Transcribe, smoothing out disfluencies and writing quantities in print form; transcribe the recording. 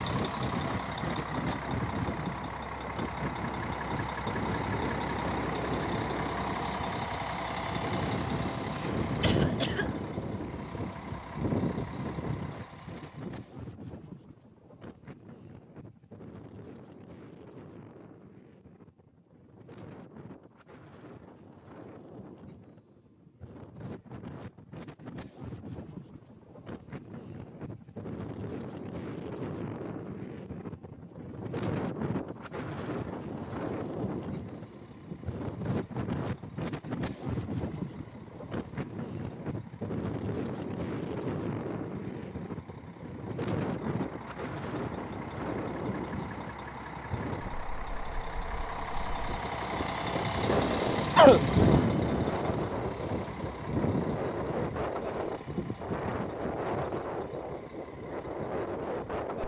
(no speech)